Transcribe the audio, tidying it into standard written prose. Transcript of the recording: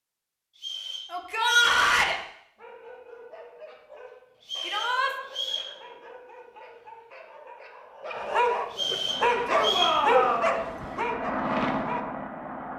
Oh, God! Get off!